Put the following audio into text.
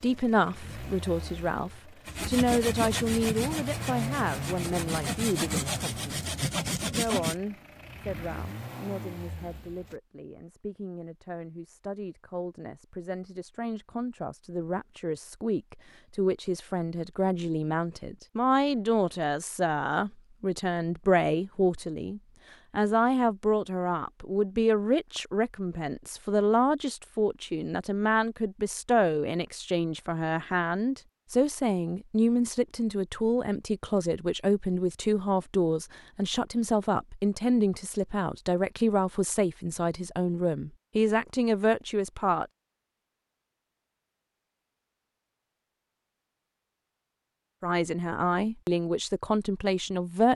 "Deep enough," retorted Ralph, "to know that I shall need all the depth I have when men like you begin to compliment." "Go on," said Ralph, nodding his head deliberately and speaking in a tone whose studied coldness presented a strange contrast to the rapturous squeak to which his friend had gradually mounted. "My daughter, sir," returned Bray haughtily, "as I have brought her up, would be a rich recompense for the largest fortune that a man could bestow in exchange for her hand." So saying, Newman slipped into a tall, empty closet which opened with 2 half-doors and shut himself up, intending to slip out directly Ralph was safe inside his own room. "He is acting a virtuous part. Prize in her eye, which the contemplation of virtue